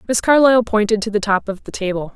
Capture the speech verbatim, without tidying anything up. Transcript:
Miss Carlyle pointed to the top of the table.